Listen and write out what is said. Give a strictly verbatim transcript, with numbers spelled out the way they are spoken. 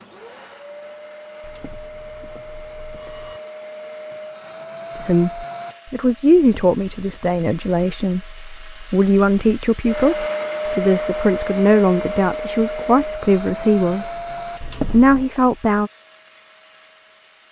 And it was you who taught me to disdain adulation. Will you unteach your pupil?" To this the prince could no longer doubt that she was quite as clever as he was, and now he felt bound